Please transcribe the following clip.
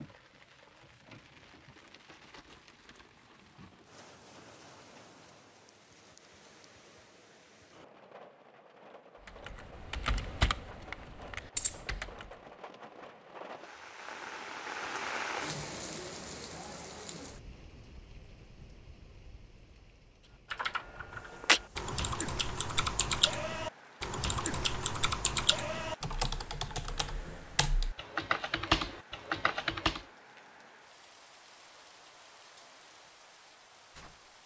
(no speech)